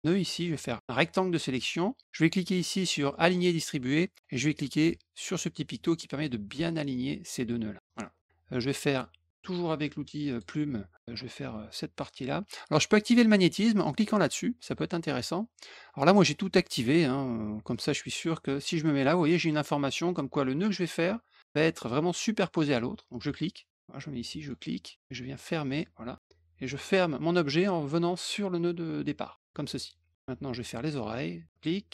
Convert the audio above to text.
nœud ici, je vais faire un rectangle de sélection. Je vais cliquer ici sur aligner, distribuer et je vais cliquer sur ce petit picto qui permet de bien aligner ces deux nœuds là. Voilà. Je vais faire toujours avec l'outil plume, je vais faire cette partie-là. Alors je peux activer le magnétisme en cliquant là-dessus, ça peut être intéressant. Alors là moi j'ai tout activé, hein, comme ça je suis sûr que si je me mets là, vous voyez j'ai une information comme quoi le nœud que je vais faire va être vraiment superposé à l'autre. Donc je clique, voilà, je me mets ici, je clique, je viens fermer, voilà. Et je ferme mon objet en venant sur le nœud de départ, comme ceci. Maintenant je vais faire les oreilles, clic,